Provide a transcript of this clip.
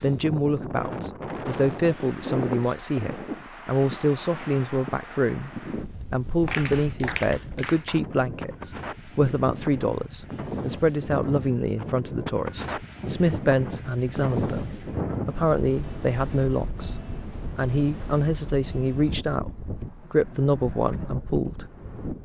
Then Jim will look about, as though fearful that somebody might see him, and will steal softly into a back room, and pull from beneath his bed a good cheap blanket, worth about $3, and spread it out lovingly in front of the tourist. Smith bent and examined them. Apparently they had no locks, and he unhesitatingly reached out, gripped the knob of one and pulled.